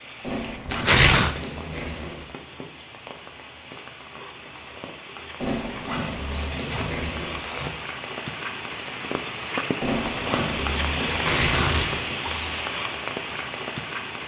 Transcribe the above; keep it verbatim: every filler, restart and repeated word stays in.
(no speech)